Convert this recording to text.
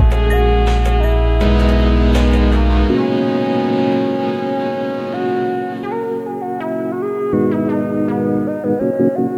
(no speech)